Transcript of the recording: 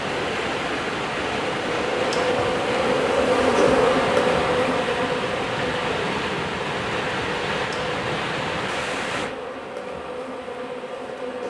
(no speech)